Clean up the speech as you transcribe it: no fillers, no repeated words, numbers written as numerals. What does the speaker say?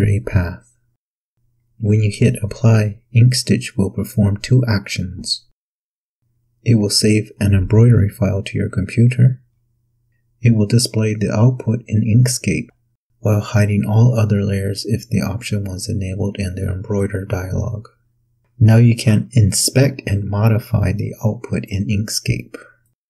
gray path. When you hit apply, InkStitch will perform 2 actions. It will save an embroidery file to your computer. It will display the output in Inkscape, while hiding all other layers if the option was enabled in the Embroider dialog. Now you can inspect and modify the output in Inkscape.